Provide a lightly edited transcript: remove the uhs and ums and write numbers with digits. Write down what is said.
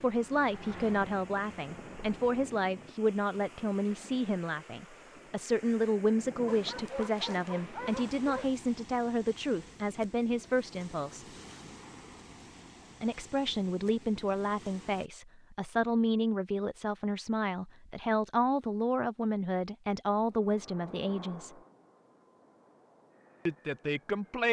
For his life he could not help laughing, and for his life he would not let Kilmeny see him laughing. A certain little whimsical wish took possession of him, and he did not hasten to tell her the truth, as had been his first impulse. An expression would leap into her laughing face, a subtle meaning reveal itself in her smile that held all the lore of womanhood and all the wisdom of the ages. That they complain